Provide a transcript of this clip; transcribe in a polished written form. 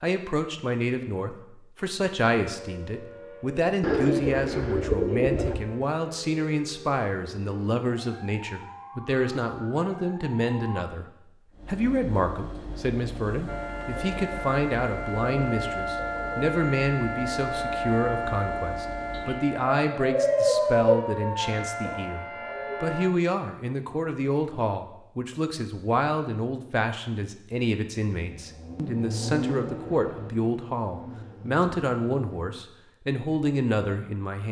I approached my native north, for such I esteemed it, with that enthusiasm which romantic and wild scenery inspires in the lovers of nature. But there is not one of them to mend another. "Have you read Markham?" said Miss Vernon. "If he could find out a blind mistress, never man would be so secure of conquest. But the eye breaks the spell that enchants the ear." But here we are, in the court of the old hall, which looks as wild and old-fashioned as any of its inmates. In the center of the court of the old hall, mounted on one horse, and holding another in my hand.